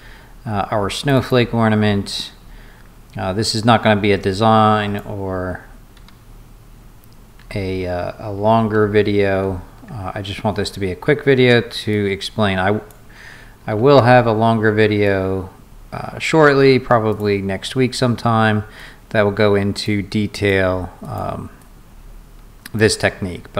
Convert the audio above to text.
our snowflake ornament. This is not going to be a design or a longer video. I just want this to be a quick video to explain. I will have a longer video shortly, probably next week sometime, that will go into detail this technique. But